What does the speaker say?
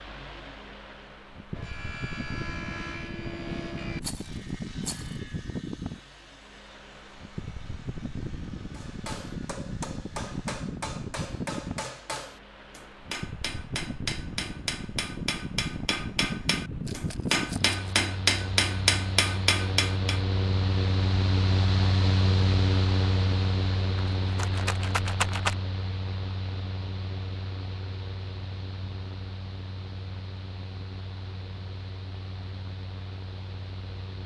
(no speech)